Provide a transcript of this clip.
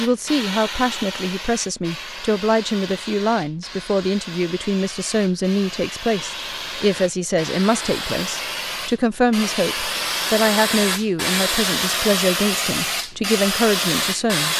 You will see how passionately he presses me to oblige him with a few lines before the interview between Mr. Soames and me takes place, if, as he says, it must take place, to confirm his hope that I have no view in my present displeasure against him to give encouragement to Soames.